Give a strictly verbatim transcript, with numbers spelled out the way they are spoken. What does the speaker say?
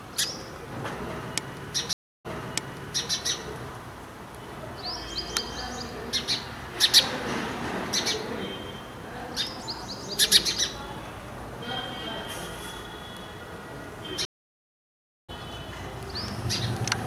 (no speech)